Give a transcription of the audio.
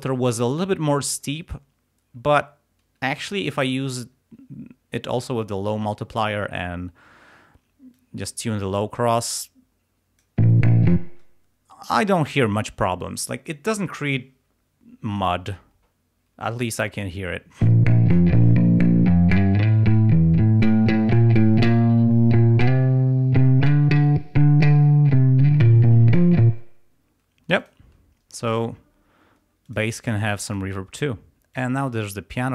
was a little bit more steep, but actually if I use it also with the low multiplier and just tune the low cross, I don't hear much problems. Like, it doesn't create mud. At least I can hear it. Yep. So bass can have some reverb too. And now there's the piano.